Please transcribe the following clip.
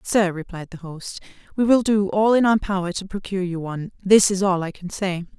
"Sir," replied the host, "we will do all in our power to procure you one. This is all I can say."